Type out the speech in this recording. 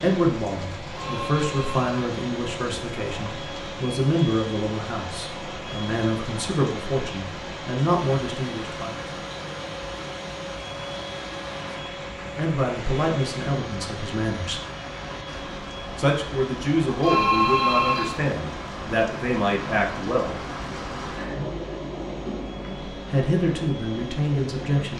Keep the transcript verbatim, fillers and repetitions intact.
Edward Waller, the first refiner of English versification, was a member of the lower house, a man of considerable fortune, and not more distinguished by it, and by the politeness and elegance of his manners. Such were the Jews of old who would not understand, that they might act well. Had hitherto been retained in subjection